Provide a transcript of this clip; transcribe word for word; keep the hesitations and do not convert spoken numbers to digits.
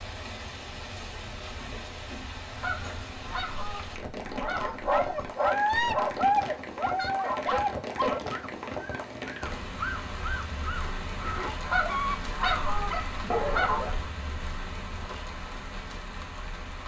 (no speech)